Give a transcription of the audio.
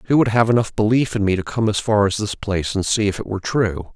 Who would have enough belief in me to come as far as this place and see if it were true?